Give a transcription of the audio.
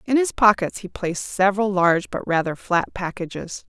In his pockets he placed several large but rather flat packages.